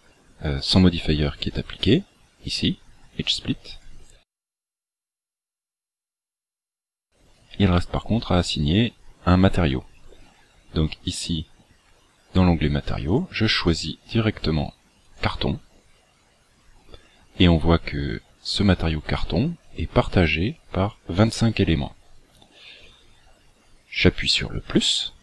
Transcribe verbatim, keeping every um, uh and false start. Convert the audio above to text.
euh, sans modifier qui est appliqué, ici, HSplit. Il reste par contre à assigner un matériau. Donc ici, dans l'onglet matériaux, je choisis directement carton, et on voit que ce matériau carton est partagé par vingt-cinq éléments. J'appuie sur le plus,